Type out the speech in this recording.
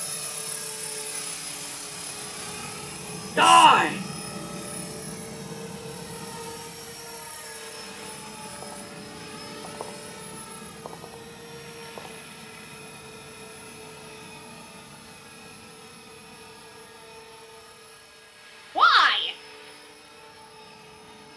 Die!